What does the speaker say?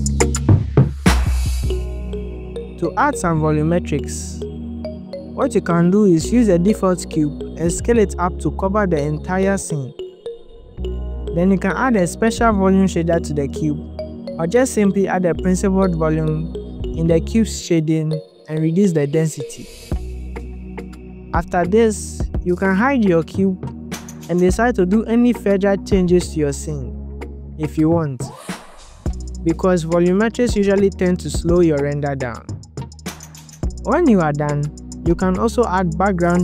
To add some volumetrics, what you can do is use a default cube and scale it up to cover the entire scene. Then you can add a special volume shader to the cube, or just simply add a principled volume in the cube's shading and reduce the density. After this, you can hide your cube and decide to do any further changes to your scene if you want, because volumetrics usually tend to slow your render down. When you are done, you can also add background